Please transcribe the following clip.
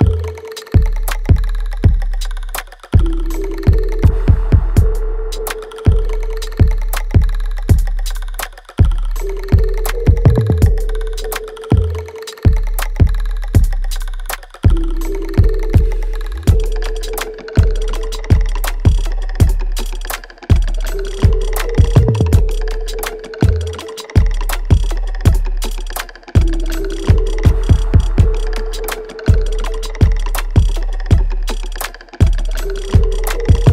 (no speech)